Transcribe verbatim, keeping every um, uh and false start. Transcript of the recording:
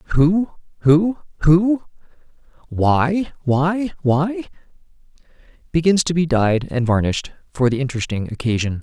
Who? Who? Who? Why? Why? Why? Begins to be dyed and varnished for the interesting occasion.